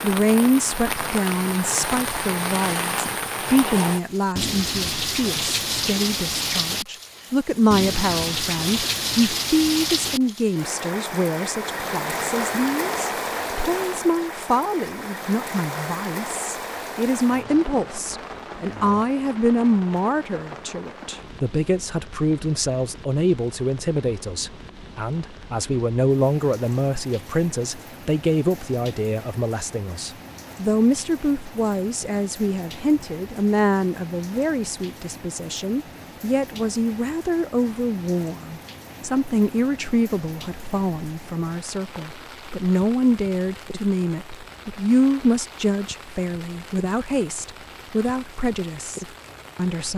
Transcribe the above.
The rain swept down in spiteful volleys, deepening at last into a fierce, steady discharge. Look at my apparel, friend. You thieves and gamesters wear such cloths as these? 'Twas my folly, not my vice. It is my impulse, and I have been a martyr to it. The bigots had proved themselves unable to intimidate us, and, as we were no longer at the mercy of printers, they gave up the idea of molesting us. Though Mr. Booth was, as we have hinted, a man of a very sweet disposition, yet was he rather overwarm. Something irretrievable had fallen from our circle, but no one dared to name it. But you must judge fairly, without haste, without prejudice, under some